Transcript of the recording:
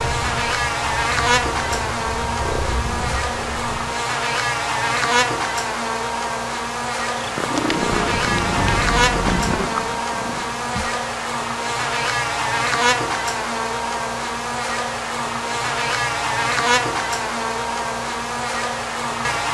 (no speech)